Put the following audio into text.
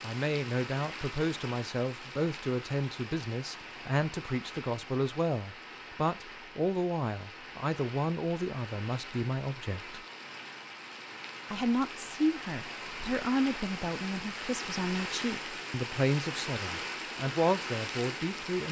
I may, no doubt, propose to myself both to attend to business and to preach the gospel as well, but all the while either one or the other must be my object. I had not seen her, but her arm had been about me and her kiss was on my cheek. In the plains of Sodom, and was therefore deeply